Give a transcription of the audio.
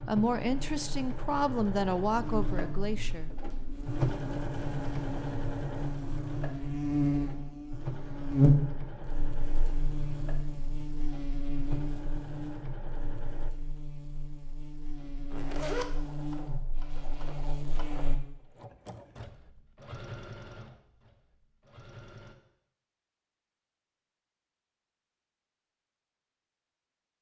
A more interesting problem than a walk over a glacier.